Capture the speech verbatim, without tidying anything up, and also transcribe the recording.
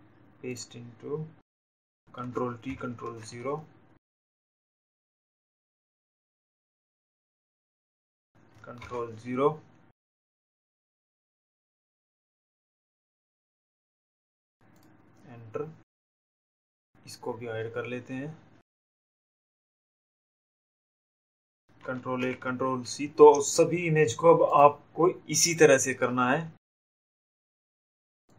paste into control T, control zero, control zero, enter। इसको भी hide कर लेते हैं, कंट्रोल ए, कंट्रोल सी। तो सभी इमेज को अब आपको इसी तरह से करना है।